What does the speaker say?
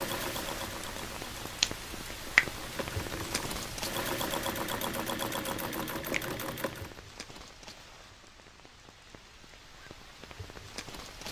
(no speech)